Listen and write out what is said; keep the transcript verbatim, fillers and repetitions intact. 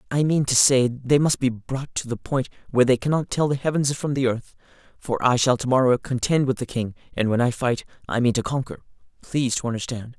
I mean to say, they must be brought to the point where they cannot tell the heavens from the earth. For I shall tomorrow contend with the king, and when I fight, I mean to conquer. Please to understand.